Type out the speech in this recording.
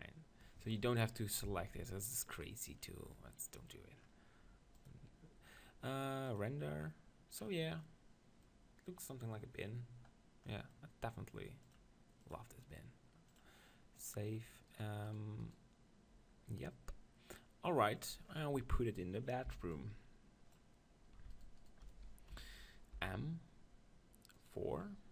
So you don't have to select it. This is crazy too. Let's don't do it. Render. So yeah, looks something like a bin. Yeah, I definitely love this bin. Save. Yep. All right, we put it in the bedroom. M4.